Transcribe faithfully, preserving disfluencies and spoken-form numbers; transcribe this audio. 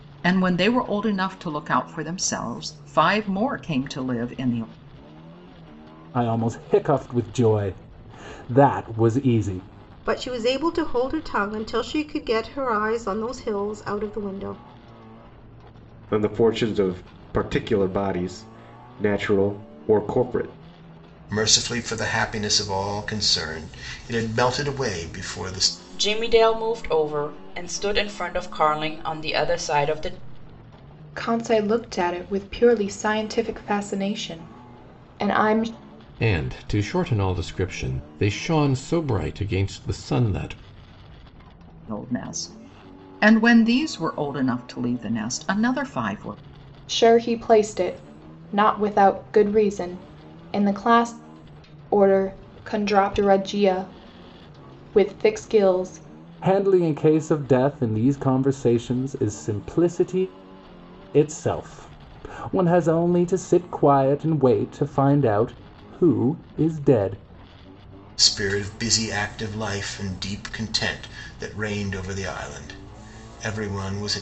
And when they were old enough to look out for themselves, five more came to live in the... I almost hiccuped with joy. That was easy. But she was able to hold her tongue until she could get her eyes on those hills out of the window. On the fortunes of particular bodies, natural or corporate. Mercifully for the happiness of all concerned, it had melted away before the... Jimmie Dale moved over and stood in front of Carling on the other side of the... Conseil looked at it with purely scientific fascination. And I'm... And, to shorten all description, they shone so bright against the sun that... Old nest. And when these were old enough to leave the nest, another five were... Sure he placed it, not without good reason, in the class order Chondropterygia, with fixed gills. Handling a case of death in these conversations is simplicity itself. One has only to sit quiet and wait to find out who is dead. Spirit of busy active life and deep content that reigned over the island. Everyone was